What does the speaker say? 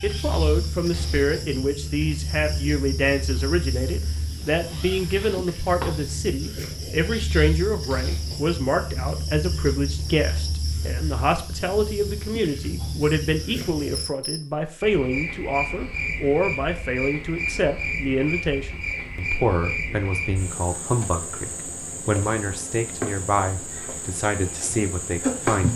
It followed from the spirit in which these half-yearly dances originated, that being given on the part of the city, every stranger of rank was marked out as a privileged guest, and the hospitality of the community would have been equally affronted by failing to offer or by failing to accept the invitation. Poor and was being called Humbug Creek, when miners staked nearby decided to see what they could find.